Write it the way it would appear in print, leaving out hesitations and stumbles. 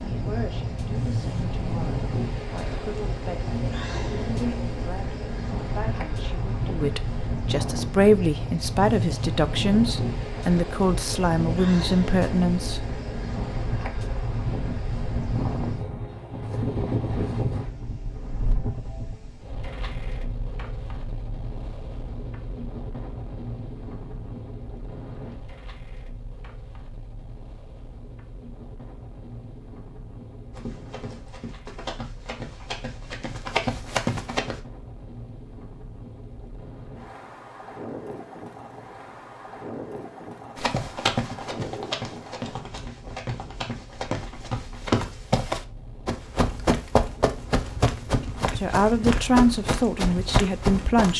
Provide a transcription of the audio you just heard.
Where is she? Do the same tomorrow. I couldn't bet that she would do it just as bravely, in spite of his deductions and the cold slime of women's impertinence. Out of the trance of thought in which she had been plunged,